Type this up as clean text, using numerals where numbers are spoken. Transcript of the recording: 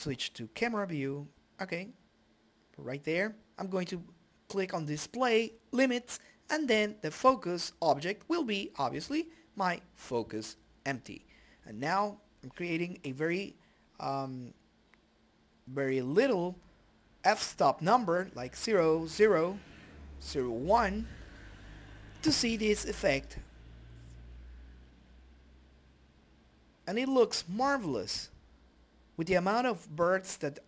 switch to camera view. Okay, right there. I'm going to click on display limits, and then the focus object will be obviously my focus empty. And now I'm creating a very little f-stop number like 0, 0, 0, 1 to see this effect. And it looks marvelous with the amount of birds that